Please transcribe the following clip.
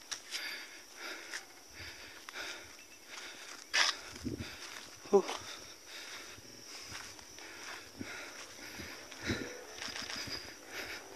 (no speech)